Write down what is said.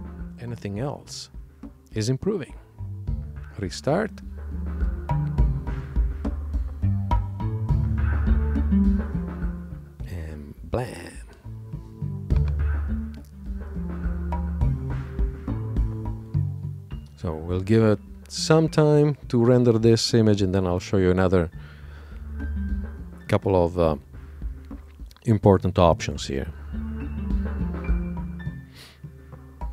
anything else is improving. Restart. And blam. So we'll give it some time to render this image, and then I'll show you another couple of important options here.